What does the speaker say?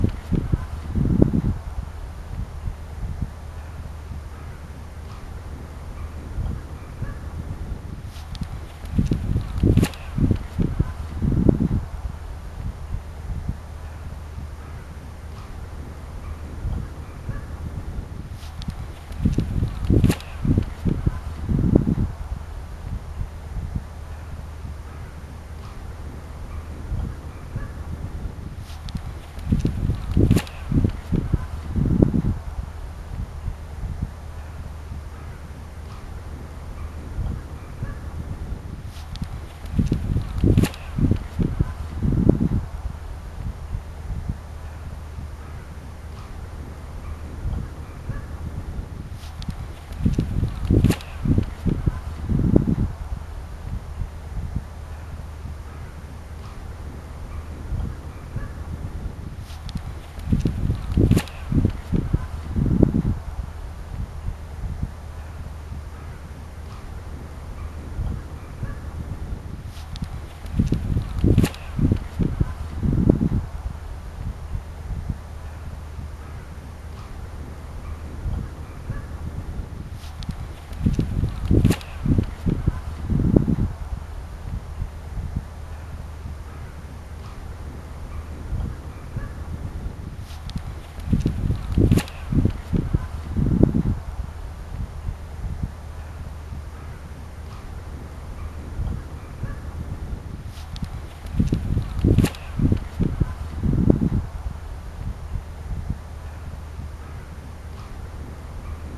(no speech)